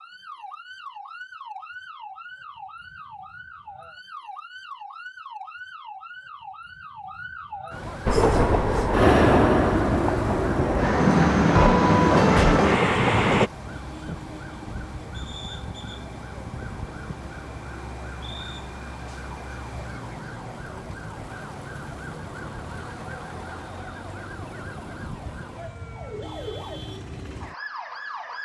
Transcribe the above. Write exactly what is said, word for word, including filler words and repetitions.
(no speech)